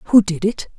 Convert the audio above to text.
Who did it?